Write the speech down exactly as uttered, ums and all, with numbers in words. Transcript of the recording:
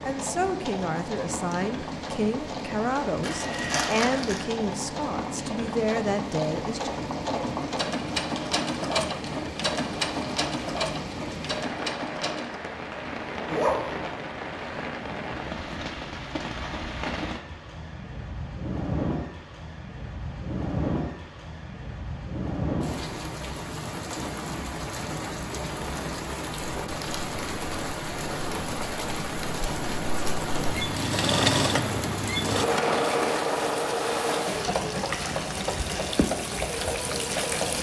And so King Arthur assigned King Carados and the King of Scots to be there that day as judges.